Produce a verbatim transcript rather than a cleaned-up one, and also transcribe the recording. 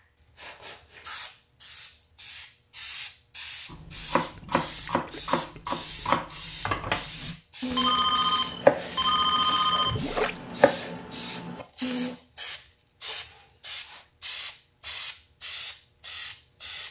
(no speech)